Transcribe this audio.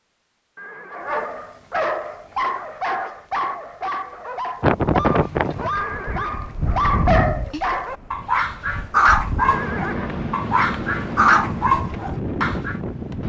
(no speech)